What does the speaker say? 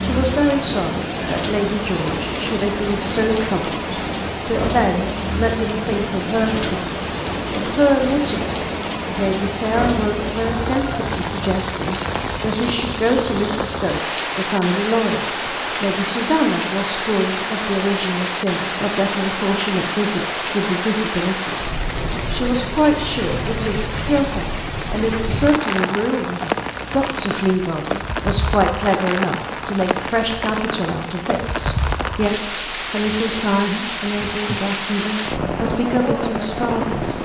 She was very sorry that Lady George should have been so troubled, till then let him think of her trouble, of her misery. Lady Sarah wrote very sensibly suggesting that he should go to Mr. Stokes, the family lawyer. Lady Susanna was full of the original sin of that unfortunate visit to the Disabilities. She was quite sure that it would kill her, and it would certainly ruin her. Dr. Fleabody was quite clever enough to make fresh capital out of this. Yet, a little time, Lady Bassenden has begun to starve us.